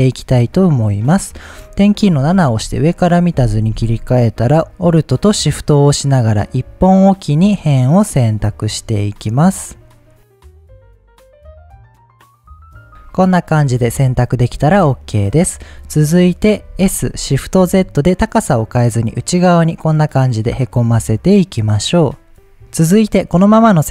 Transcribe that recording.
いきたいと思います。点キーの7を押して上から見た図に切り替えたら、Alt と Shift を押しながら1本おきに辺を選択していきます。こんな感じで選択できたら OK です。続いて S、Shift-Z で高さを変えずに内側にこんな感じでへこませていきましょう。続いてこのままの